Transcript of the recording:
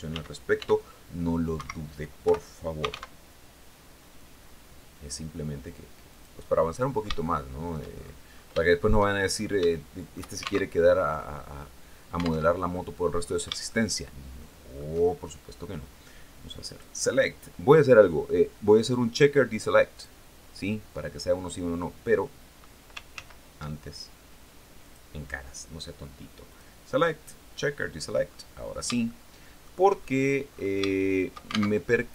al respecto, no lo dude, por favor. Es simplemente que, pues para avanzar un poquito más, ¿no? Para que después no vayan a decir, este se quiere quedar a modelar la moto por el resto de su existencia. No, por supuesto que no. Vamos a hacer select. Voy a hacer algo. Voy a hacer un checker deselect, ¿sí? Para que sea uno sí, uno no. Pero antes, en caras, no sea tontito. Select, checker deselect. Ahora sí. Porque me percato